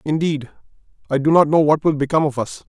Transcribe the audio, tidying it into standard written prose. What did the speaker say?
Indeed, I do not know what will become of us.